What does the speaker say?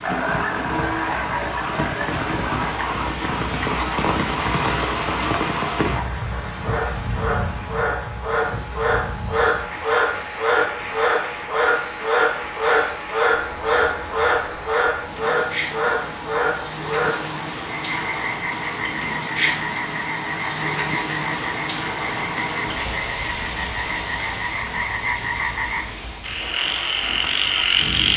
(no speech)